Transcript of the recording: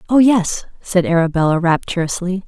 "Oh yes," said Arabella rapturously.